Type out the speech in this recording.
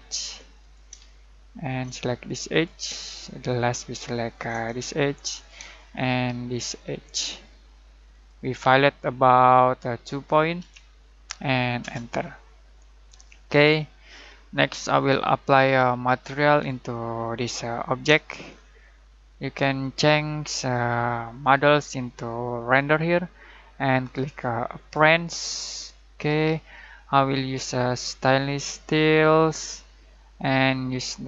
and select this edge. The last we select this edge and this edge. We violet about 2 points and enter. Okay, next I will apply a material into this object. You can change models into render here and click appearance. Okay, I will use stylish styles and use